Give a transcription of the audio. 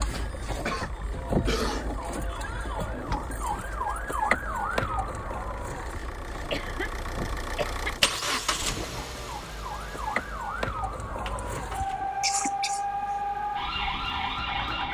(no speech)